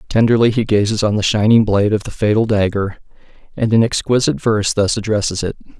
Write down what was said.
Tenderly he gazes on the shining blade of the fatal dagger, and in exquisite verse thus addresses it.